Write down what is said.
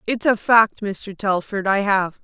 It's a fact, Mr. Telford, I have.